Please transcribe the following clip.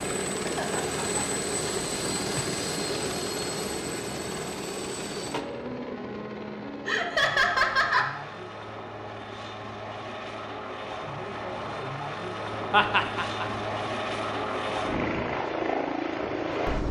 (no speech)